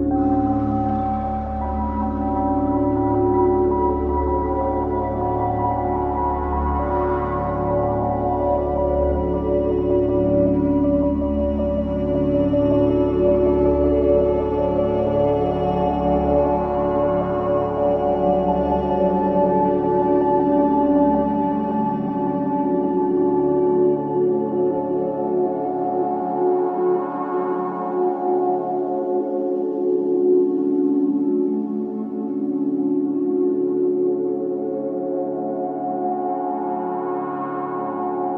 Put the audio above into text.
(no speech)